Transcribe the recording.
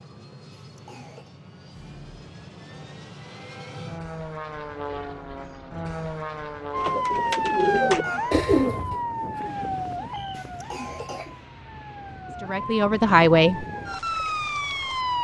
It's directly over the highway.